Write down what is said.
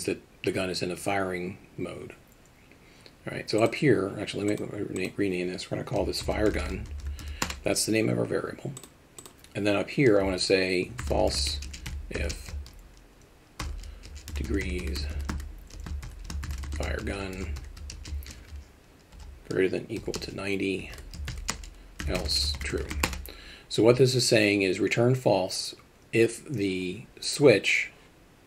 that the gun is in a firing mode. All right, so up here, actually, let me rename this. We're going to call this fire gun. That's the name of our variable. And then up here, I want to say false if degrees fire gun greater than equal to 90, else true. So what this is saying is return false if the switch